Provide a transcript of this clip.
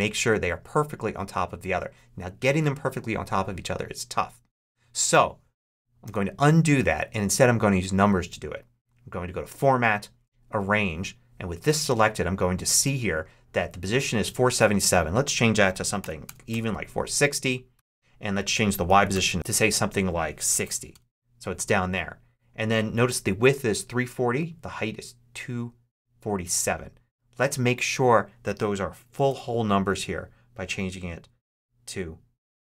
make sure they are perfectly on top of the other. Now getting them perfectly on top of each other is tough. So I'm going to undo that and instead I'm going to use numbers to do it. I'm going to go to Format, Arrange, and with this selected I'm going to see here that the position is 477. Let's change that to something even like 460. And let's change the Y position to say something like 60. So it's down there. And then notice the width is 340. The height is 247. Let's make sure that those are full whole numbers here by changing it to